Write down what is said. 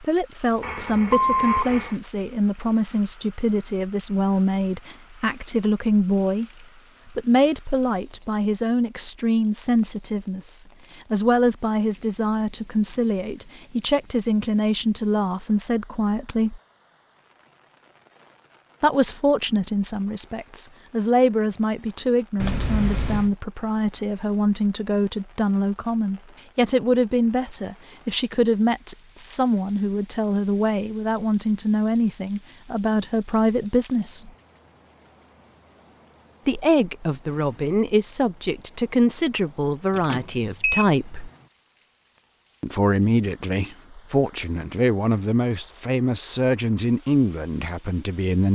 Philip felt some bitter complacency in the promising stupidity of this well-made, active-looking boy, but made polite by his own extreme sensitiveness, as well as by his desire to conciliate, he checked his inclination to laugh and said quietly, "That was fortunate in some respects, as labourers might be too ignorant to understand the propriety of her wanting to go to Dunlow Common. Yet it would have been better if she could have met some one who would tell her the way without wanting to know anything about her private business." The egg of the robin is subject to considerable variety of type. For immediately, fortunately, one of the most famous surgeons in England happened to be in the